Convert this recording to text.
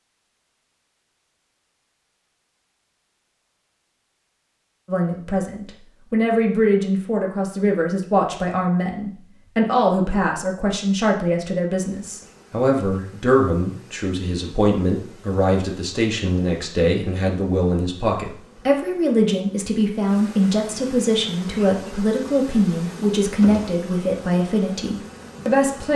Present, when every bridge and ford across the rivers is watched by armed men, and all who pass are questioned sharply as to their business. However, Durham, true to his appointment, arrived at the station the next day and had the will in his pocket. Every religion is to be found in juxtaposition to a political opinion which is connected with it by affinity. The best place